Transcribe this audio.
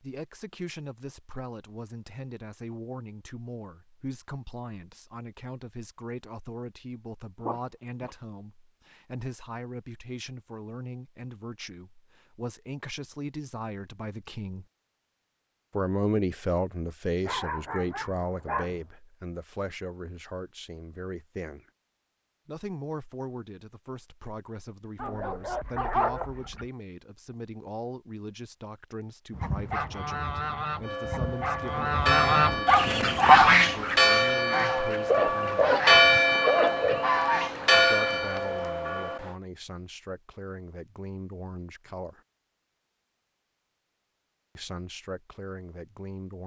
The execution of this prelate was intended as a warning to more, whose compliance, on account of his great authority both abroad and at home, and his high reputation for learning and virtue, was anxiously desired by the king. For a moment he felt in the face of his great trial like a babe, and the flesh over his heart seemed very thin. Nothing more forwarded the first progress of the reformers than the offer which they made of submitting all religious doctrines to private judgment, and the summons given imposed upon him. A dark battle line lay upon a sun-struck clearing that gleamed orange color.